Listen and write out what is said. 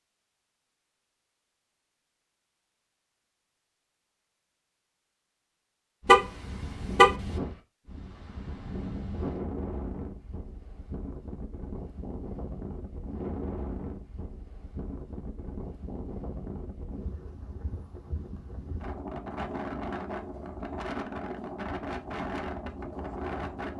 (no speech)